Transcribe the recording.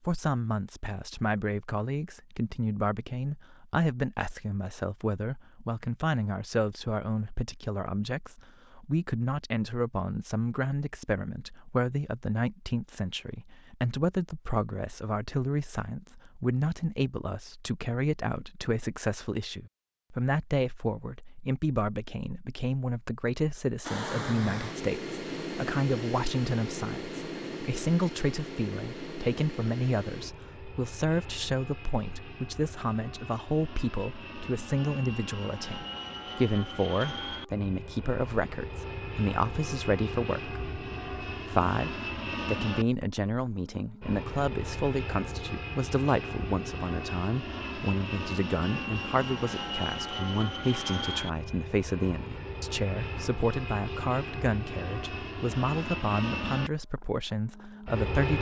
"For some months past, my brave colleagues," continued Barbicane, "I have been asking myself whether, while confining ourselves to our own particular objects, we could not enter upon some grand experiment worthy of the 19th century, and whether the progress of artillery science would not enable us to carry it out to a successful issue." From that day forward, Impey Barbicane became one of the greatest citizens of the United States, a kind of Washington of science. A single trait of feeling, taken from many others, will serve to show the point which this homage of a whole people to a single individual attained. Given 4, they name a keeper of records, and the office is ready for work. 5, they convene a general meeting, and the club is fully constituted. It was delightful once upon a time. One invented a gun, and hardly was it cast when one hastened to try it in the face of the enemy. Its chair, supported by a carved gun carriage, was modeled upon the ponderous proportions of a 32